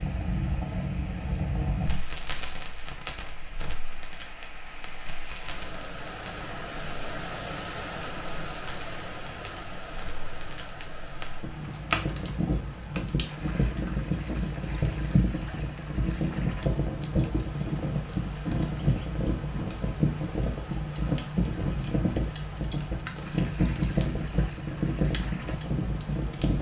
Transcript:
(no speech)